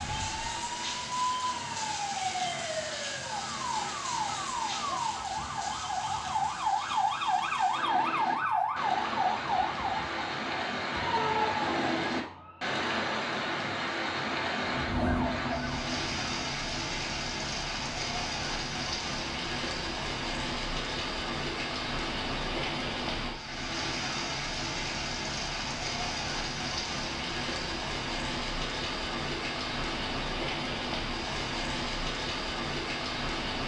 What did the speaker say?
(no speech)